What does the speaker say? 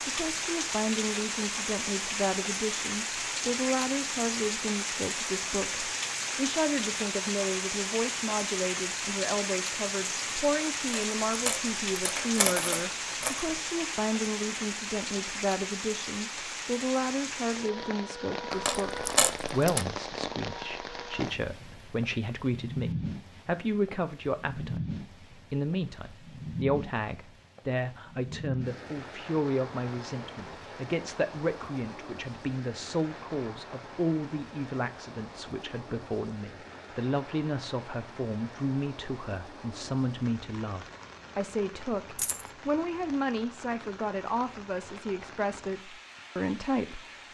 The question of finding reasons to gently keep out of addition, though the latter is hardly within the scope of this book. We shuddered to think of Millie, with her voice modulated and her elbows covered, pouring tea in the marble teepee of a tree murderer. The question of finding reasons to gently keep out of addition, though the latter is hardly within the scope of this book. "Well, Mr. Squeamish," she chirped, when she had greeted me, "have you recovered your appetite? In the meantime, the old hag..." There I turned the full fury of my resentment against that recreant which had been the sole cause of all the evil accidents which had befallen me. The loveliness of her form drew me to her and summoned me to love. I say took. When we had money, Cypher got it off of us, as he expressed it, in type.